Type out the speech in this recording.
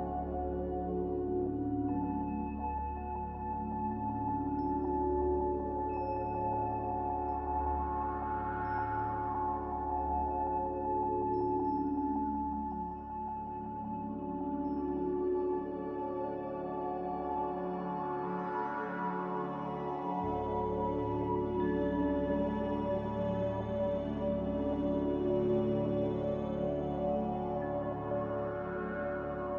(no speech)